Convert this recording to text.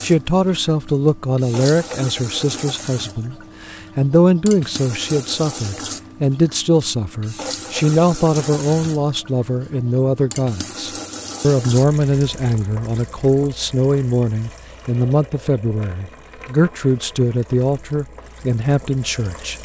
She had taught herself to look on Alaric as her sister's husband, and though in doing so she had suffered, and did still suffer, she now thought of her own lost lover in no other guise. Of Norman and his anger on a cold, snowy morning in the month of February, Gertrude stood at the altar in Hampton Church.